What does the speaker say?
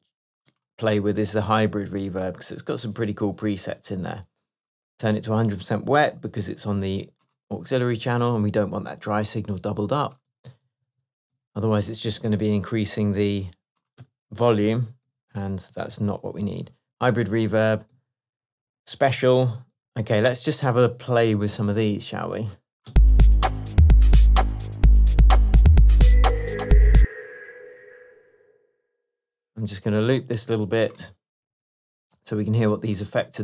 play with is the hybrid reverb, because it's got some pretty cool presets in there. Turn it to 100% wet because it's on the auxiliary channel and we don't want that dry signal doubled up. Otherwise it's just going to be increasing the volume, and that's not what we need. Hybrid reverb, special. Okay, let's just have a play with some of these, shall we? I'm just going to loop this little bit so we can hear what these effects are